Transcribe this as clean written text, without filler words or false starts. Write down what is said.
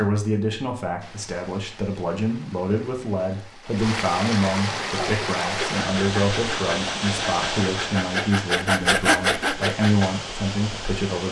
There was the additional fact established that a bludgeon loaded with lead had been found among the thick grass and undergrowth of shrubs in a spot to which the monkeys would have been thrown by anyone attempting to pitch it over